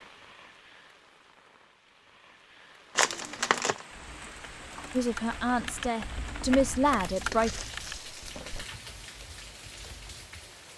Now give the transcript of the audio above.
Because of her aunt's death to Miss Ladd at Brighton.